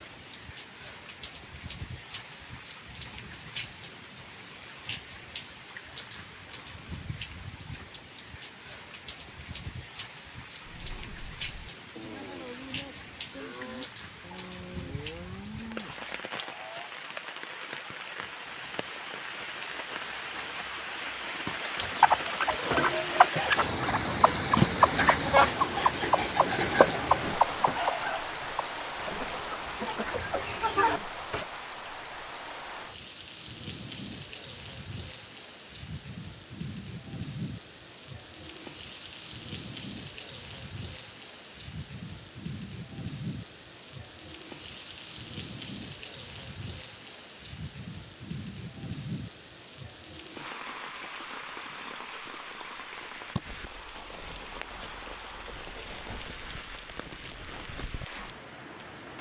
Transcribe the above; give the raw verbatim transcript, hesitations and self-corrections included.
(no speech)